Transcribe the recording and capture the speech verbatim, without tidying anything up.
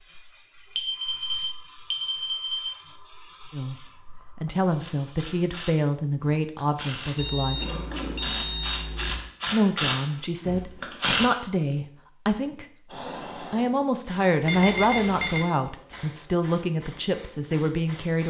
and tell himself that he had failed in the great object of his life. "No, John," she said, "not to-day. I think I am almost tired, and I had rather not go out," still looking at the chips as they were being carried